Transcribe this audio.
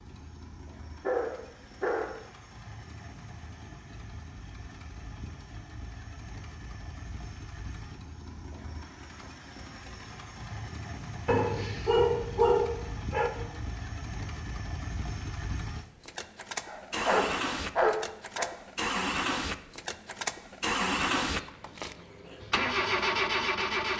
(no speech)